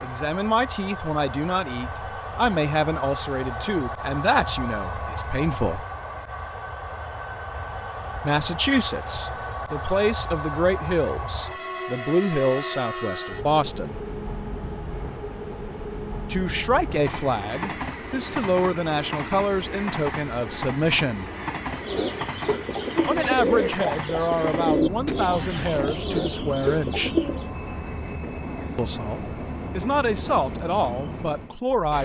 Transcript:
Examine my teeth when I do not eat. I may have an ulcerated tooth, and that, you know, is painful. Massachusetts, the place of the Great Hills, the Blue Hills southwest of Boston. To strike a flag is to lower the national colors in token of submission. On an average head, there are about 1,000 hairs to the square inch. Salt is not a salt at all, but chloride